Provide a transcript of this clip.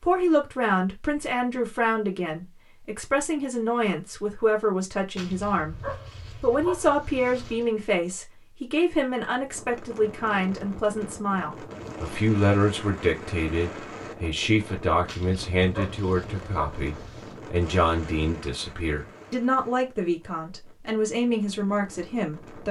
Before he looked round, Prince Andrew frowned again, expressing his annoyance with whoever was touching his arm. But when he saw Pierre's beaming face, he gave him an unexpectedly kind and pleasant smile. A few letters were dictated, a sheaf of documents handed to her to copy, and John Dean disappeared. He did not like the Vicomte, and was aiming his remarks at him,